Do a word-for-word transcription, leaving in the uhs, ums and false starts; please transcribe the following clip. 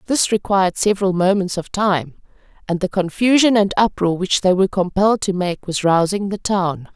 This required several moments of time, and the confusion and uproar which they were compelled to make was rousing the town.